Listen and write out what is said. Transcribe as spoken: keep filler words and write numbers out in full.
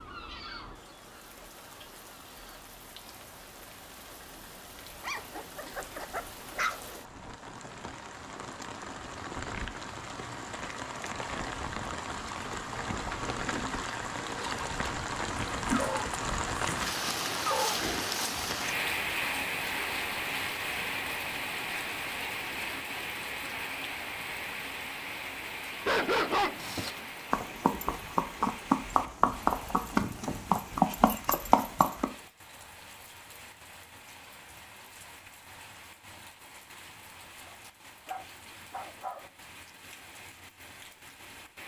(no speech)